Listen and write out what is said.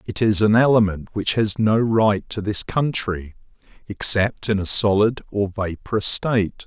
It is an element which has no right to this country, except in a solid or vaporous state.